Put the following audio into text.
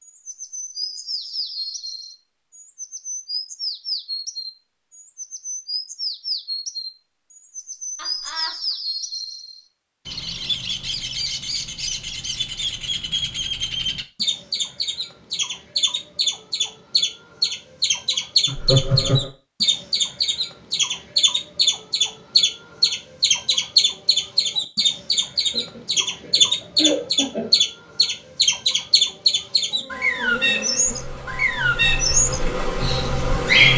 (no speech)